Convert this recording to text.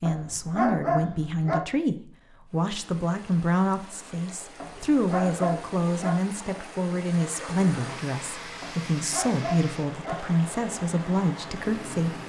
and the swineherd went behind a tree, washed the black and brown off his face, threw away his old clothes, and then stepped forward in his splendid dress, looking so beautiful that the princess was obliged to curtsy.